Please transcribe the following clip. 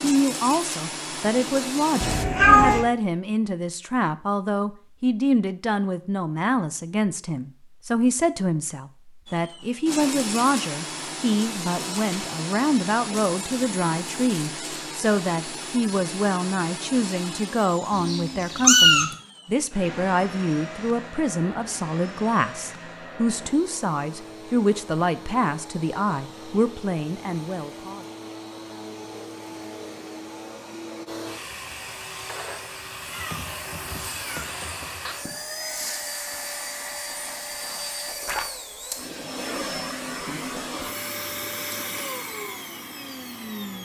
He knew also that it was Roger who had led him into this trap, although he deemed it done with no malice against him. So he said to himself that if he went with Roger, he but went a roundabout road to the dry tree, so that he was well nigh choosing to go on with their company. This paper I viewed through a prism of solid glass, whose two sides, through which the light passed to the eye, were plain and well polished.